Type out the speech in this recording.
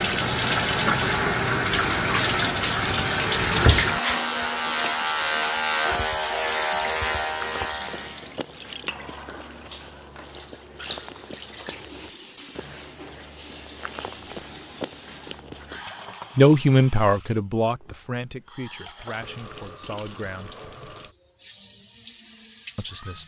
No human power could have blocked the frantic creature thrashing towards solid ground. Consciousness